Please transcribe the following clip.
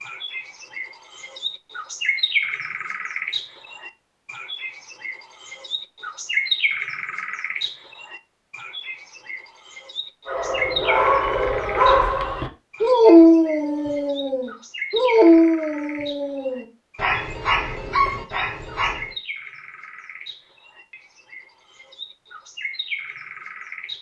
(no speech)